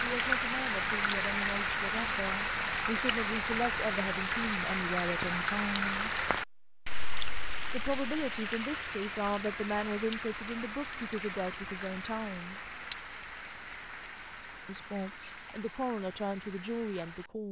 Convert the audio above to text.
Yes, at the moment the nominations together. We select ever having seen anywhere at any time. The probabilities in this case are that the man was interested in the book because it dealt with his own time. Response. The coroner turned to the jury and recalled